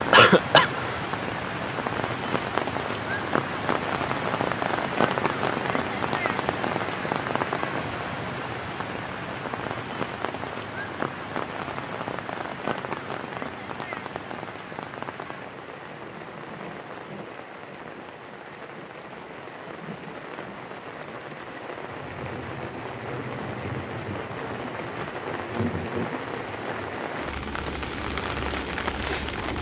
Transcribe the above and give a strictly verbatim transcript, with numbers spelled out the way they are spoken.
(no speech)